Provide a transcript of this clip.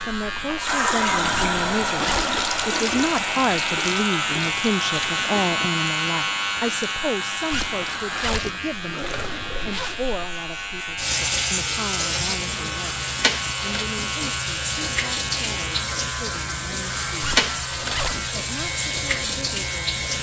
From their close resemblance in their misery, it was not hard to believe in the kinship of all animal life. I suppose some folks would try to give them away and bore a lot of people's shit in the pile of Allison letters, and in an instant 2 black shadows were sitting on one seat. But not before the bigger boy.